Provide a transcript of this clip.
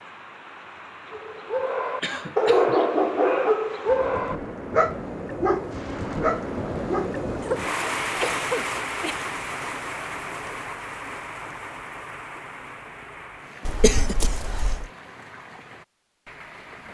(no speech)